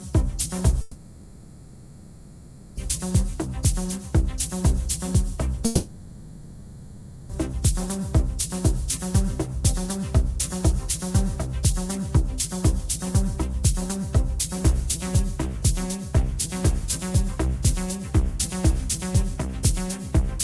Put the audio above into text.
(no speech)